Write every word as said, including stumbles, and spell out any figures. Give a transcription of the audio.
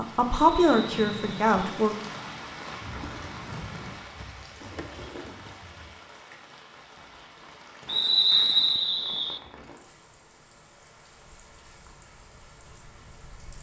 a popular cure for gout or